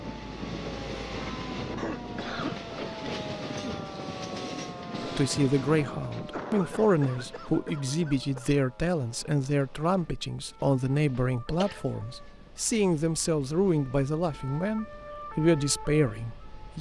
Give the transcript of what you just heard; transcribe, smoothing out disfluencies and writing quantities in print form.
To see the greyhound, foreigners who exhibited their talents and their trumpetings on the neighboring platforms, seeing themselves ruined by the laughing man, were despairing.